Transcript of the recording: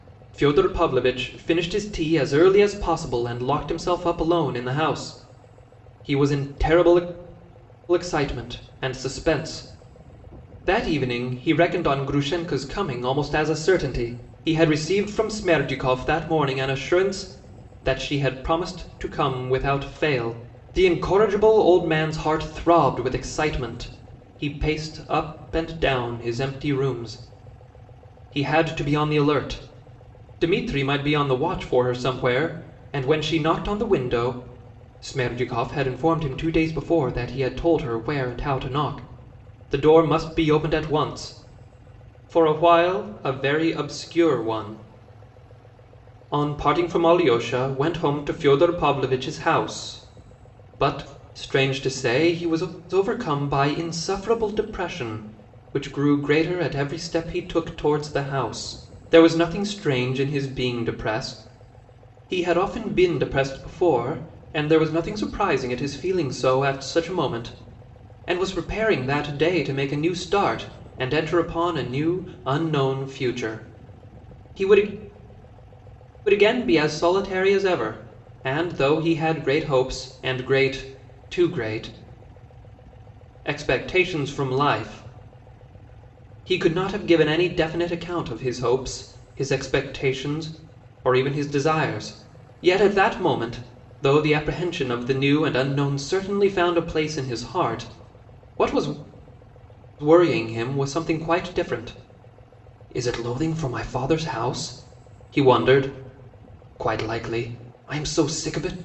Fyodor Pavlovitch finished his tea as early as possible and locked himself up alone in the house. He was in terrible excitement and suspense. That evening he reckoned on Grushenka's coming almost as a certainty. He had received from Smerdjakov that morning an assurance that she had promised to come without fail. The incorrigible old man's heart throbbed with excitement. He paced up and down his empty rooms. He had to be on the alert. Dmitri might be on the watch for her somewhere, and when she knocked on the window, Smerdjakov had informed him 2 days before that he had told her where and how to knock. The door must be opened at once. For a while, a very obscure one. On parting from Alyosha, went home to Fyodor Pavlovitch's house. But, strange to say, he was overcome by insufferable depression, which grew greater at every step he took towards the house. There was nothing strange in his being depressed. He had often been depressed before, and there was nothing surprising at his feeling so at such a moment, and was preparing that day to make a new start and enter upon a new, unknown future. He would again be as solitary as ever, and though he had great hopes and too great, expectations from life, he could not have given any definite account of his hopes, his expectations, or even his desires. Yet at that moment, though the apprehension of the new and unknown certainly found a place in his heart, what was worrying him was something quite different. "Is it loathing for my father's house?" he wondered. "Quite likely. I am so sick of it